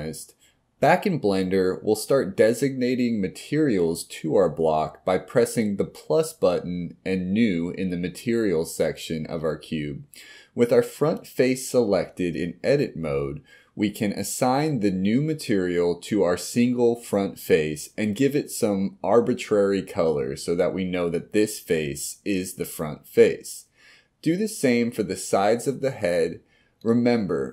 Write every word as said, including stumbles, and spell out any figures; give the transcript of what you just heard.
Back in Blender, we'll start designating materials to our block by pressing the plus button and new in the materials section of our cube. With our front face selected in edit mode, we can assign the new material to our single front face and give it some arbitrary color so that we know that this face is the front face. Do the same for the sides of the head. Remember,